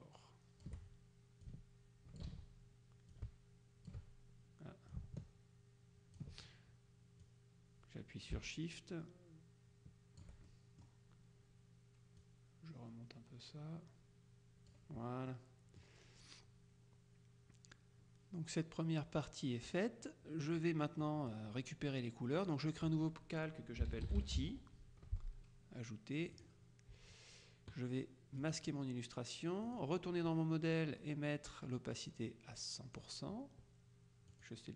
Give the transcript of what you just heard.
Voilà. J'appuie sur Shift. Je remonte un peu ça. Voilà. Donc cette première partie est faite. Je vais maintenant récupérer les couleurs. Donc je crée un nouveau calque que j'appelle Outils. Ajouter. Je vais masquer mon illustration, retourner dans mon modèle et mettre l'opacité à 100%. Je